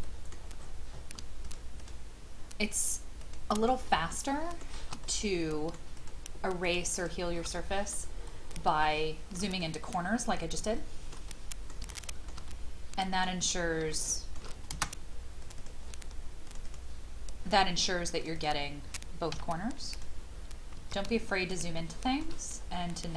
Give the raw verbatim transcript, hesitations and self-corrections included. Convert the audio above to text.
it's a little faster to erase or heal your surface by zooming into corners like I just did. And that ensures that ensures that you're getting both corners. Don't be afraid to zoom into things and to